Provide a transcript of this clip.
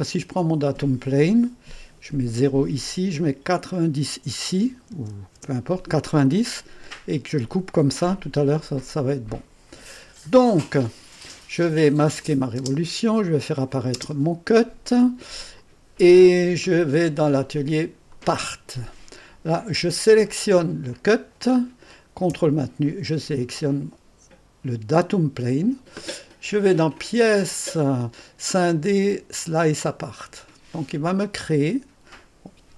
Si je prends mon datum plane, je mets 0 ici, je mets 90 ici, ou peu importe, 90, et que je le coupe comme ça, tout à l'heure, ça va être bon. Donc, je vais masquer ma révolution, je vais faire apparaître mon cut, et je vais dans l'atelier Part. Là, je sélectionne le cut, contrôle maintenu, je sélectionne le datum plane, je vais dans pièces, scinder, slice apart. Donc il va me créer,